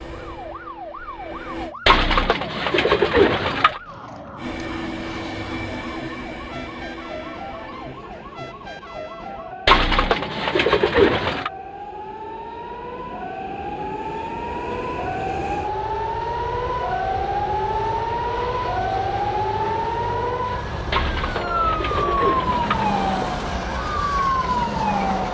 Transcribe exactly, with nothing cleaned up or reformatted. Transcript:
(no speech)